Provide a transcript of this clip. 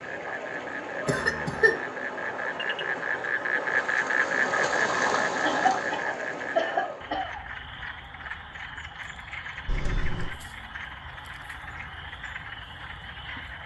(no speech)